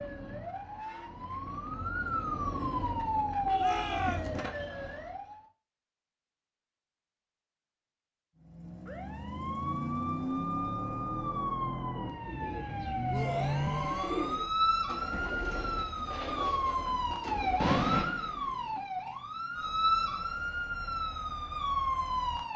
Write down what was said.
(no speech)